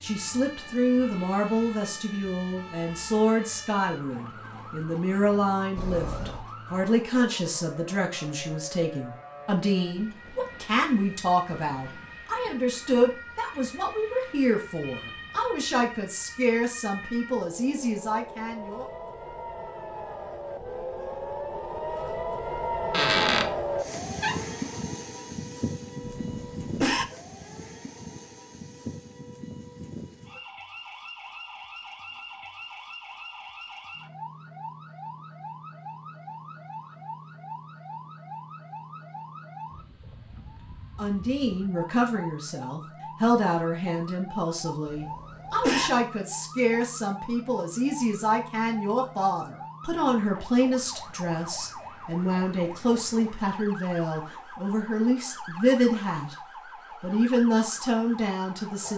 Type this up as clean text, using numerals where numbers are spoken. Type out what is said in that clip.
She slipped through the marble vestibule and soared skyward in the mirror-lined lift, hardly conscious of the direction she was taking. "Undine, what can we talk about? I understood that was what we were here for. I wish I could scare some people as easy as I can your..." Undine, recovering herself, held out her hand impulsively. "I wish I could scare some people as easy as I can your father," put on her plainest dress, and wound a closely patterned veil over her least vivid hat. But even thus toned down to the